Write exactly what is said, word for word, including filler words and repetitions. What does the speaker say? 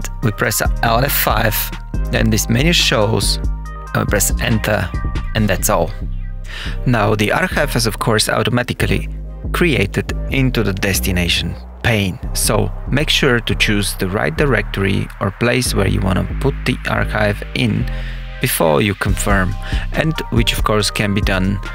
we press Alt F five, then this menu shows, and we press Enter, and that's all. Now the archive has of course automatically created into the destination pane, so make sure to choose the right directory or place where you want to put the archive in before you confirm, and which of course can be done